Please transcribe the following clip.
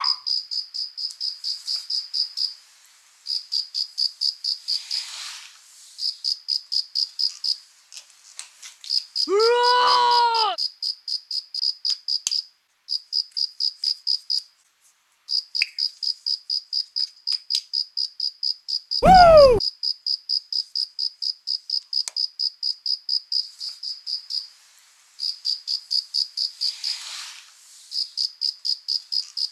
(no speech)